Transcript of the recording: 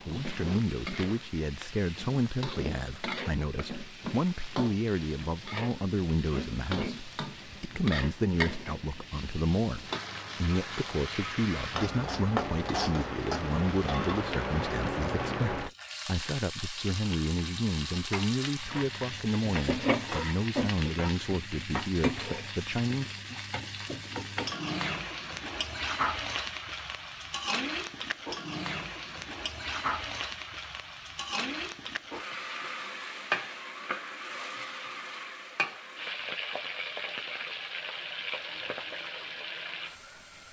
Western windows through which he had stared so intently had, I noticed, one peculiarity above all other windows in the house. It commands the nearest outlook onto the moor. And yet the course of true love does not run quite as smoothly as one would under the circumstances expect. I sat up with Sir Henry in his rooms until nearly 3 o'clock in the morning, but no sound of any sort did we hear except the chiming.